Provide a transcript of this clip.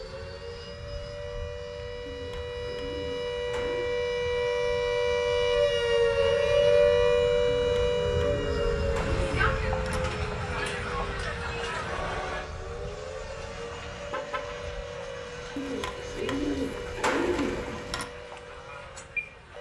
(no speech)